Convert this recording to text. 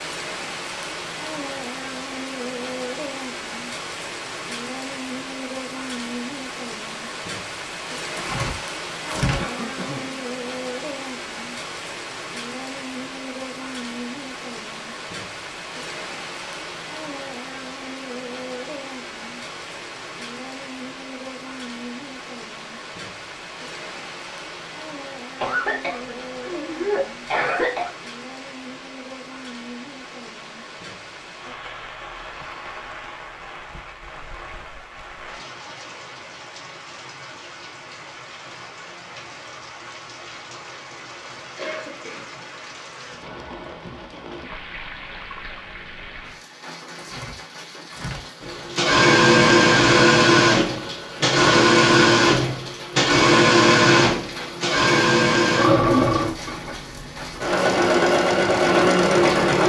(no speech)